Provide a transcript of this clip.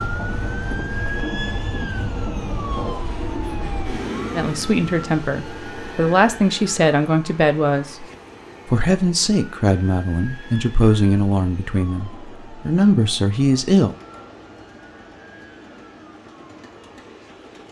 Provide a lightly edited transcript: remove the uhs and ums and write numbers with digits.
That sweetened her temper. For the last thing she said on going to bed was, "For heaven's sake," cried Madeline, interposing in alarm between them. "Remember, sir, he is ill."